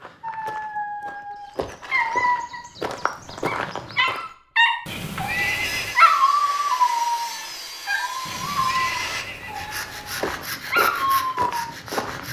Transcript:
(no speech)